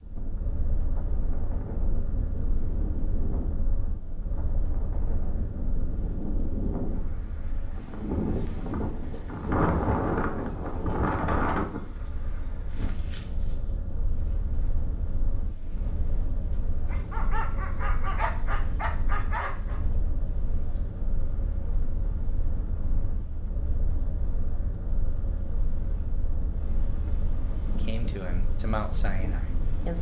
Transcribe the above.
To Mount Sinai.